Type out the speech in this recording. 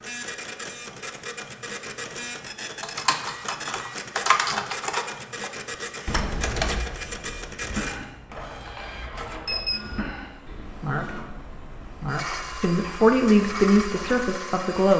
Mark, is it 40 leagues beneath the surface of the globe?